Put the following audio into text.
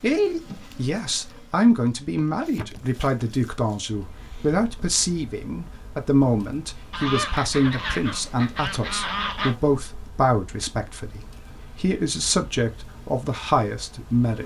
Yes, I'm going to be married, replied the Duc d'Anjou, without perceiving at the moment he was passing the prince and Athos, who both bowed respectfully. He is a subject of the highest merit.